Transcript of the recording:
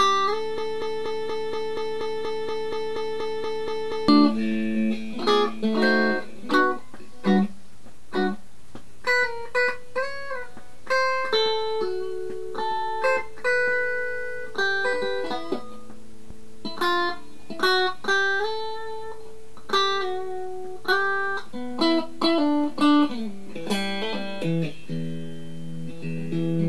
(no speech)